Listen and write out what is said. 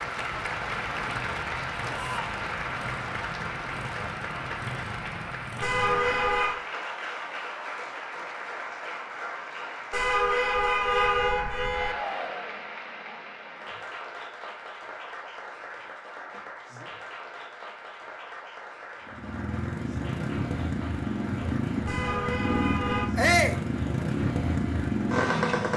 Hey!